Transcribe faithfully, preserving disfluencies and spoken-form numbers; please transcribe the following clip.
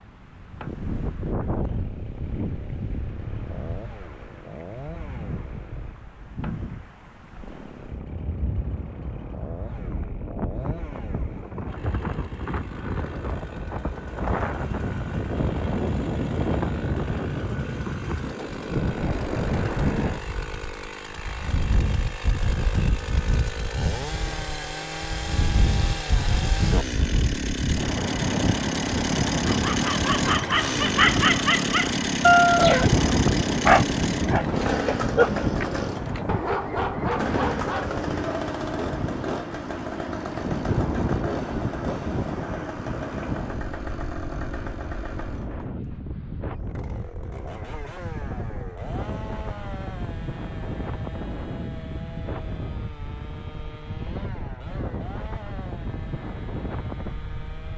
(no speech)